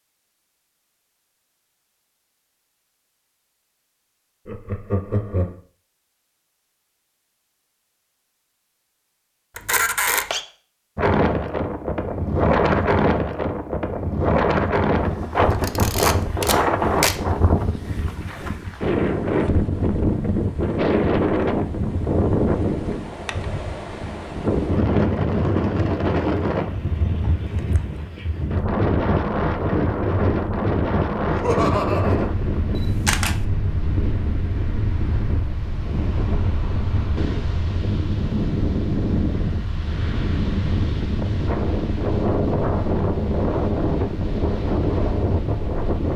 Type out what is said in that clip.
(no speech)